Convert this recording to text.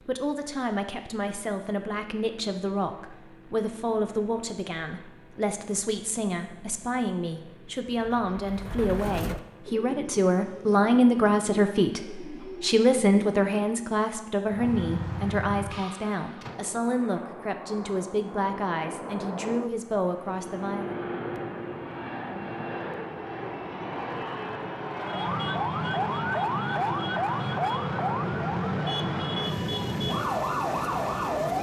But all the time I kept myself in a black niche of the rock, where the fall of the water began, lest the sweet singer, espying me, should be alarmed and flee away. He read it to her, lying in the grass at her feet. She listened with her hands clasped over her knee and her eyes cast down. A sullen look crept into his big black eyes, and he drew his bow across the violin.